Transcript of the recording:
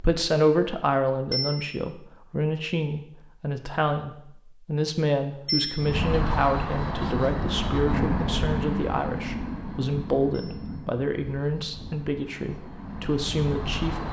but sent over to Ireland a nuncio, Rinuccini, an Italian, and this man, whose commission empowered him to direct the spiritual concerns of the Irish, was emboldened by their ignorance and bigotry to assume the chief